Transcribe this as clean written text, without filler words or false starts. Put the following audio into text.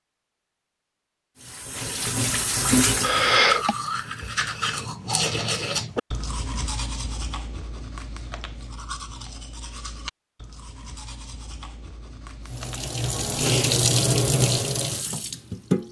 (no speech)